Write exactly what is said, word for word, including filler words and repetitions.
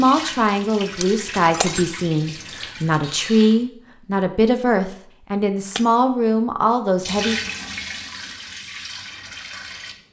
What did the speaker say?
small triangle of blue sky could be seen. Not a tree, not a bit of earth, and in the small room all those heavy